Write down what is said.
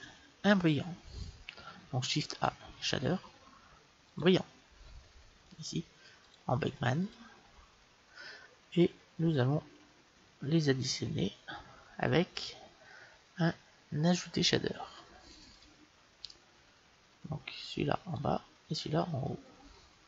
un brillant. Donc Shift A, shader, brillant. Ici, en Beckman. Et nous allons les additionner avec un ajouter shader. Donc celui-là en bas et celui-là en haut.